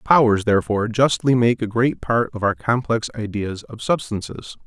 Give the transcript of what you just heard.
Powers, therefore, justly make a great part of our complex ideas of substances.